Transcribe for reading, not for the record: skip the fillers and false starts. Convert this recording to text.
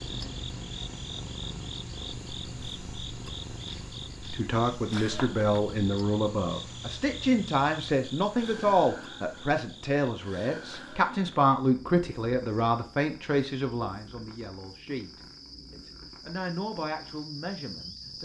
To talk with Mr. Bell in the room above. A stitch in time says nothing at all at present tailor's rates. Captain Spark looked critically at the rather faint traces of lines on the yellow sheet. And I know by actual measurement